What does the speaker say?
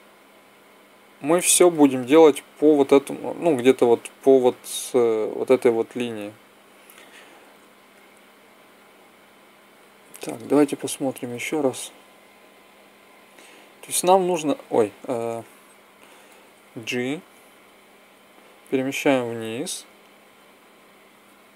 мы все будем делать по вот этому, ну где-то вот по вот этой вот линии. Так, давайте посмотрим еще раз. То есть нам нужно, G, перемещаем вниз.